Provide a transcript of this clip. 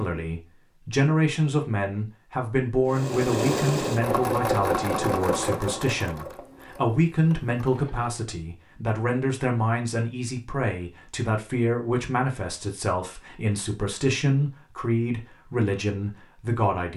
Similarly, generations of men have been born with a weakened mental vitality towards superstition, a weakened mental capacity that renders their minds an easy prey to that fear which manifests itself in superstition, creed, religion, the God idea.